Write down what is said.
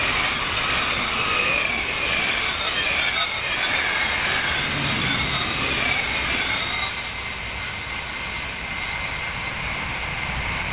(no speech)